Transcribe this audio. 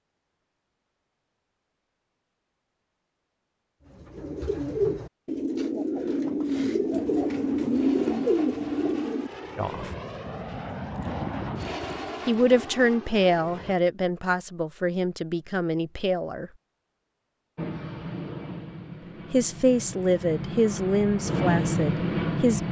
He would have turned pale had it been possible for him to become any paler. His face livid, his limbs flaccid, his